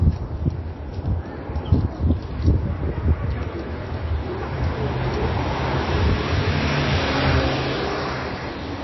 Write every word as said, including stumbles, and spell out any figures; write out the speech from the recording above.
(no speech)